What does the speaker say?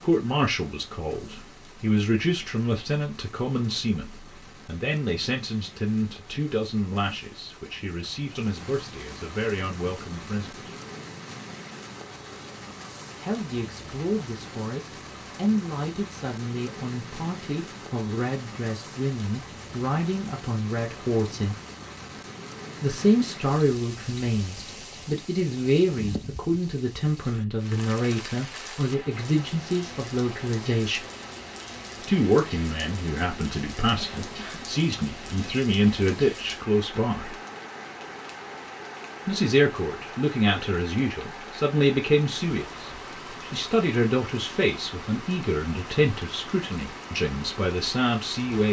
court martial was called. He was reduced from lieutenant to common seaman, and then they sentenced him to 24 lashes, which he received on his birthday as a very unwelcome present. Helgi explored this forest and lighted suddenly upon a party of red-dressed women riding upon red horses. The same story route remains, but it is varied according to the temperament of the narrator or the exigencies of localization. 2 working men, who happened to be passing, seized me and threw me into a ditch close by. Mrs. Eyrecourt, looking at her as usual, suddenly became serious. She studied her daughter's face with an eager and attentive scrutiny, judged by the sad sea